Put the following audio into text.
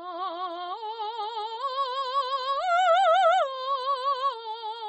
(no speech)